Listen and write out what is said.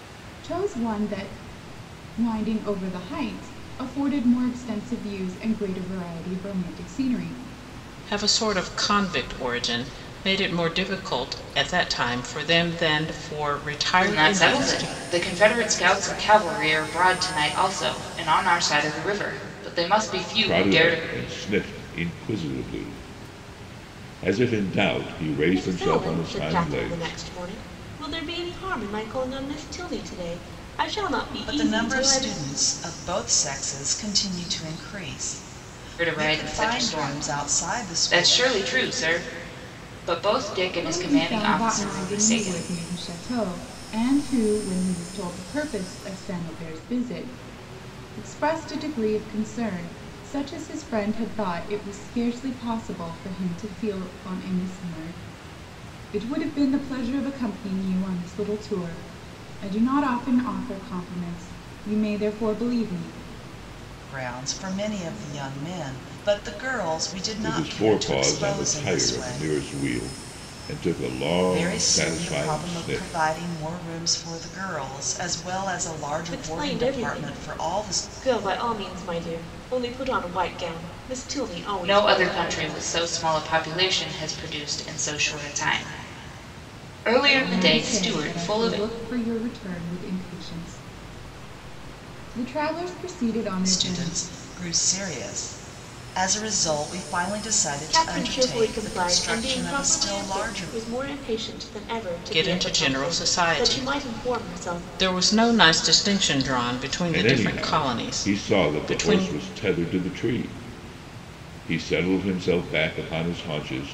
chose one that, winding over the heights, afforded more extensive views and greater variety of romantic scenery. Have a sort of convict origin made it more difficult at that time for them than for retired Indians. And that settles it. The Confederate scouts and cavalry are abroad tonight also, and on our side of the river, but they must be few who dare to... and sniffed inquisitively. As if in doubt, he raised himself on his hind legs. The next morning, will there be any harm in my calling on Miss Tilney today? I shall not be. But the number of students of both sexes continue to increase. We could find rooms outside the school. That's surely true, sir. But both Dick and his commanding officer were mistaken. And who, when he was told the purpose of St-Aubert's visit, expressed a degree of concern, such as his friend had thought it was scarcely possible for him to feel on any summer. It would have been the pleasure of accompanying you on this little tour. I do not often offer compliments. You may therefore believe me. Grounds for many of the young men, but the girls we did not care to expose in this way. With his forepaws on the tire of the nearest wheel, and took a long, very soon the problem of providing more rooms for the girls, as well as a larger boarding department for all the... Go by all means, my dear. Only put on a white gown. Miss Tilney always... No other country with so small a population has produced in so short a time. Earlier in the day, Stuart, full of... look for your return with impatience. The travelers proceeded on their students grew serious. As a result, we finally decided to undertake the construction of a still larger... was more impatient than ever to get into general society. That she might inform herself. There was no nice distinction drawn between the different colonies. He saw that the horse was tethered to the tree. He settled himself back upon his haunches